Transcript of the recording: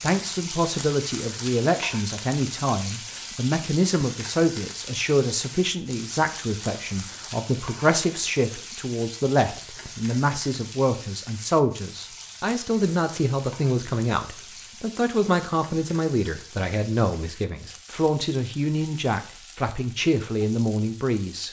Thanks to the possibility of re-elections at any time, the mechanism of the Soviets assured a sufficiently exact reflection of the progressive shift towards the left in the masses of workers and soldiers. I still did not see how the thing was coming out, but such was my confidence in my leader that I had no misgivings. Flaunted a Union Jack, flapping cheerfully in the morning breeze.